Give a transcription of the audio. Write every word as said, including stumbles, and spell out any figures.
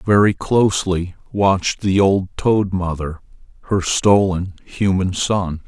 very closely watched the old toad mother, her stolen human son.